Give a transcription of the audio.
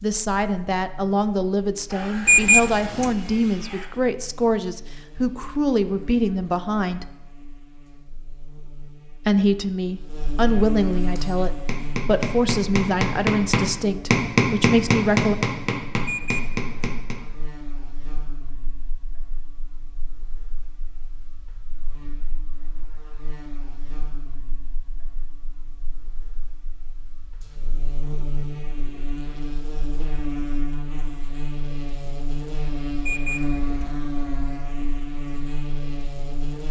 This side and that, along the livid stone, beheld I horned demons with great scourges, who cruelly were beating them behind. And he to me, unwillingly I tell it, but forces me thine utterance distinct, which makes me recollect.